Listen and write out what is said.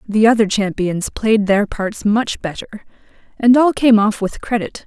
The other champions played their parts much better, and all came off with credit.